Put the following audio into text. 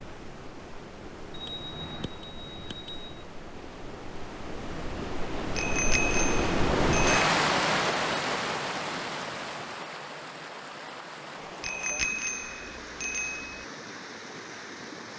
(no speech)